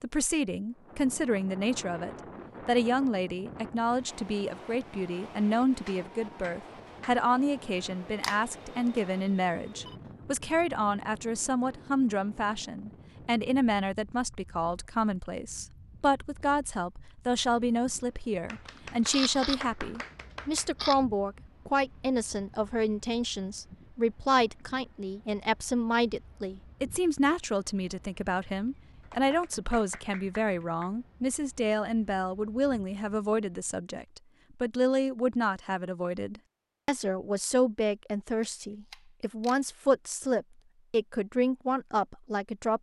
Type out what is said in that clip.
The proceeding, considering the nature of it, that a young lady, acknowledged to be of great beauty and known to be of good birth, had on the occasion been asked and given in marriage, was carried on after a somewhat humdrum fashion, and in a manner that must be called commonplace. But with God's help there shall be no slip here, and she shall be happy. Mr. Kronborg, quite innocent of her intentions, replied kindly and absent-mindedly, "It seems natural to me to think about him, and I don't suppose it can be very wrong." Mrs. Dale and Belle would willingly have avoided the subject, but Lily would not have it avoided. Ezra was so big and thirsty. If one's foot slipped, it could drink one up like a drop